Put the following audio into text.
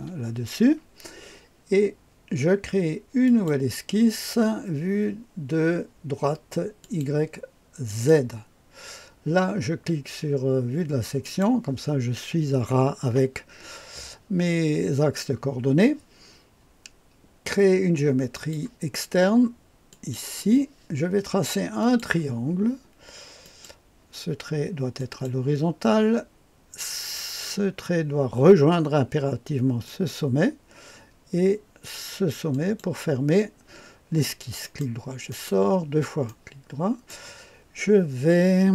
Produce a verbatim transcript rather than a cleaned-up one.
là-dessus. Et je crée une nouvelle esquisse vue de droite Y Z. Là, je clique sur euh, vue de la section, comme ça je suis à ras avec mes axes de coordonnées. Créer une géométrie externe. Ici, je vais tracer un triangle. Ce trait doit être à l'horizontale. Ce trait doit rejoindre impérativement ce sommet. Et ce sommet pour fermer l'esquisse. Clic droit, je sors, deux fois clic droit. Je vais